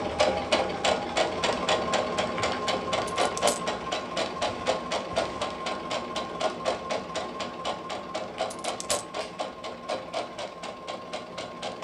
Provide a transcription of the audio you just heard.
(no speech)